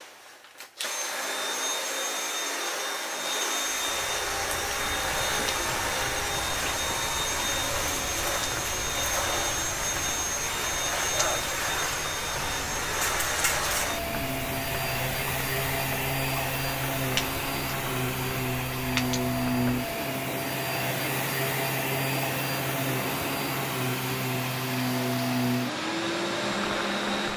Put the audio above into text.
(no speech)